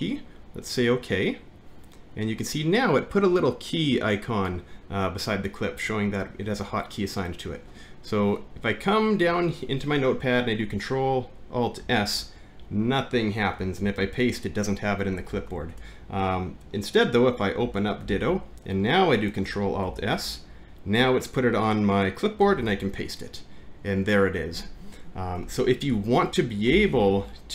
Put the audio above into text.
key. Let's say OK. And you can see now it put a little key icon beside the clip showing that it has a hotkey assigned to it. So if I come down into my notepad and I do Control-Alt-S, nothing happens. And if I paste, it doesn't have it in the clipboard. Instead though, if I open up Ditto and now I do Control-Alt-S, now it's put it on my clipboard and I can paste it. And there it is. So if you want to be able